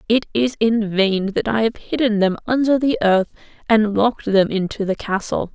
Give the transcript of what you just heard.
It is in vain that I have hidden them under the earth and locked them into the castle.